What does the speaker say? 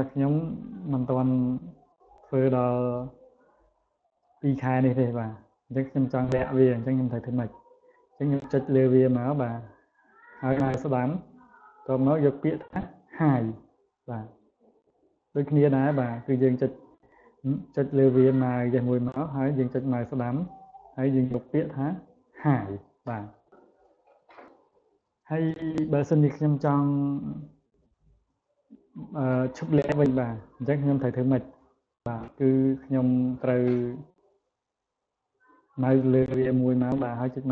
ខ្ញុំមិនទាន់ធ្វើដល់2ខែនេះទេបាទអញ្ចឹងខ្ញុំចង់លាក់វាអញ្ចឹងខ្ញុំត្រូវធ្វើម៉េចអញ្ចឹងខ្ញុំចុចលើវាមកបាទហើយឲ្យស្ដាំតមកយកពាក្យថា Hi បាទដូចគ្នាដែរបាទគឺយើងចុចលើវាមកយ៉ាងមួយមកហើយយើងចុចមកស្ដាំហើយយើងយកពាក្យថា Hi បាទហើយបើសិនជាខ្ញុំចង់ឈប់លាក់វិញបាទអញ្ចឹងខ្ញុំត្រូវធ្វើម៉េចបាទគឺខ្ញុំត្រូវនៅលើវាមួយមកបាទហើយចុច